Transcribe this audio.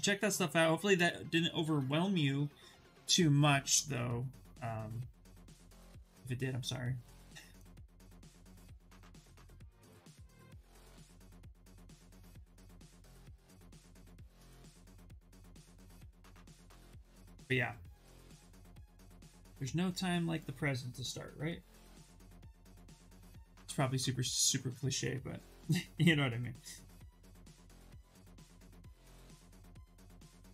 check that stuff out. Hopefully that didn't overwhelm you too much, though. If it did, I'm sorry. But yeah, there's no time like the present to start, right? It's probably super, super cliche, but you know what I mean.